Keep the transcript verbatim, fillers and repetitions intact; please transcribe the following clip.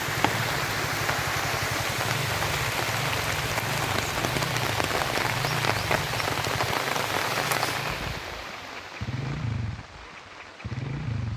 (no speech)